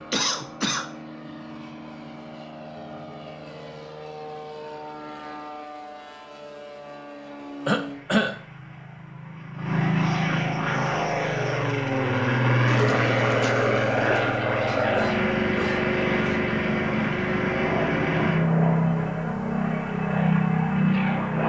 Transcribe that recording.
(no speech)